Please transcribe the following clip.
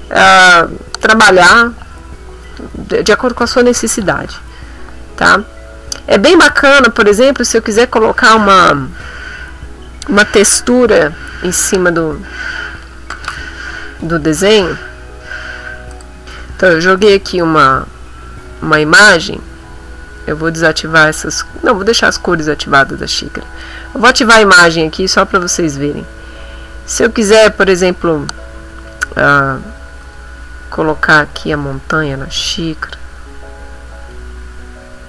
trabalhar de acordo com a sua necessidade, tá? É bem bacana, por exemplo, se eu quiser colocar uma textura em cima do desenho. Então eu joguei aqui uma imagem. Eu vou desativar essas... Não, vou deixar as cores ativadas da xícara. Eu vou ativar a imagem aqui só para vocês verem. Se eu quiser, por exemplo, colocar aqui a montanha na xícara.